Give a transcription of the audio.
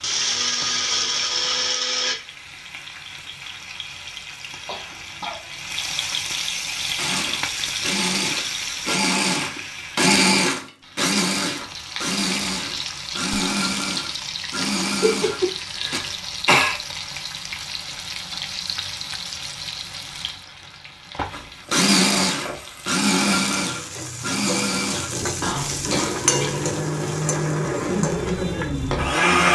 (no speech)